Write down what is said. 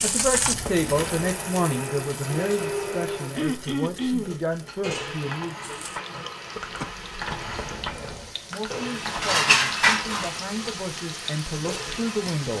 At the breakfast table the next morning, there was a merry discussion as to what should be done first to remove it. Mostly decided to keep behind the bushes and to look through the window.